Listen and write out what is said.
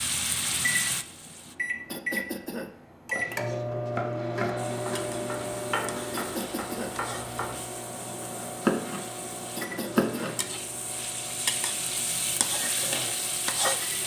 (no speech)